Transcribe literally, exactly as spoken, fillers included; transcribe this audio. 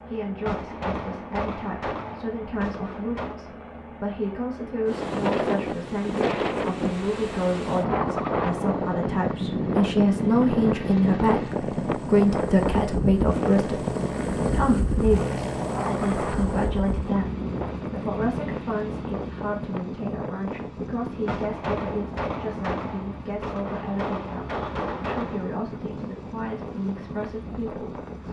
He enjoys practice anytime certain kinds of movies, but he constitutes no such percentage of the movie-going audience as some other types. And she has no hinge in her back, grinned the cat made of wisdom. Come, neighbors, let us congratulate them. The thoracic finds it hard to maintain a friendship because he gets over it just like he gets over everything else. Show curiosity to the quiet, inexpressive people.